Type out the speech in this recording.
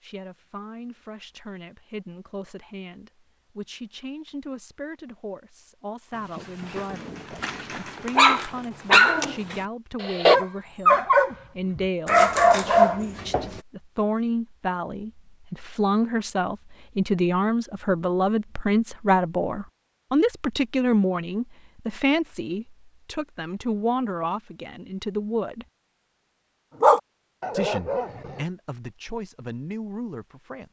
She had a fine fresh turnip hidden close at hand, which she changed into a spirited horse, all saddled and bridled, and springing upon its back she galloped away over hill and dale till she reached the thorny valley, and flung herself into the arms of her beloved Prince Ratibor. On this particular morning the fancy took them to wander off again into the wood. And of the choice of a new ruler for France.